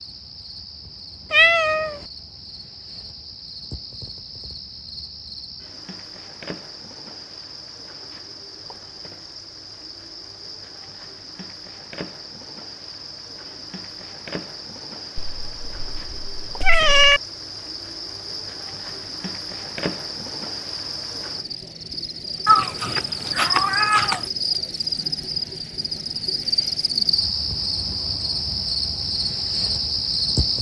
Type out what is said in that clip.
(no speech)